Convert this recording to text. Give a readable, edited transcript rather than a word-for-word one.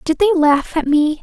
Did they laugh at me?